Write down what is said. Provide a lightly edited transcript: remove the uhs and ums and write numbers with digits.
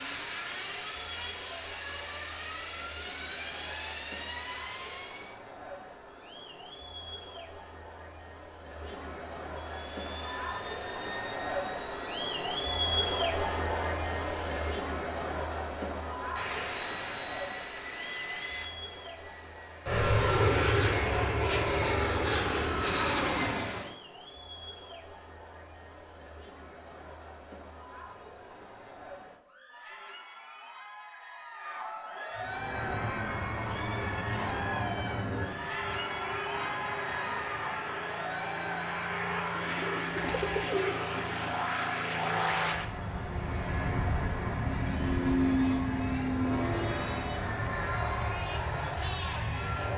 (no speech)